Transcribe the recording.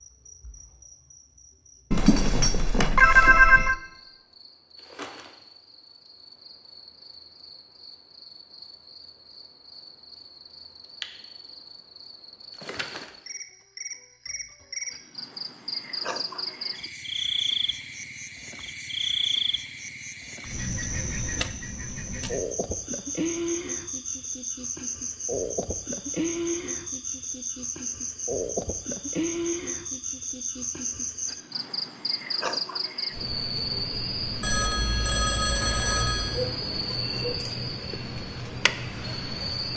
(no speech)